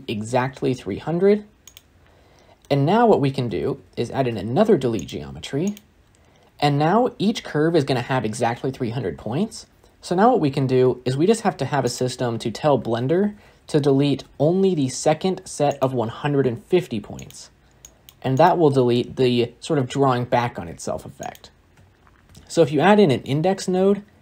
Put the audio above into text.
exactly 300. And now what we can do is add in another delete geometry. And now each curve is going to have exactly 300 points. So now what we can do is we just have to have a system to tell Blender to delete only the second set of 150 points. And that will delete the sort of drawing back on itself effect. So if you add in an index node